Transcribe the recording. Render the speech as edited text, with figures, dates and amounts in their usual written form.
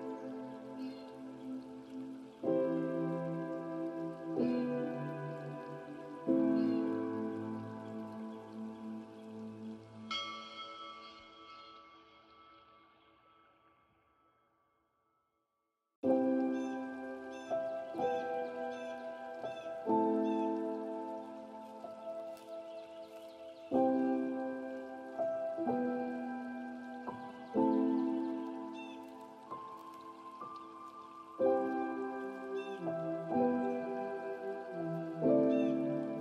(no speech)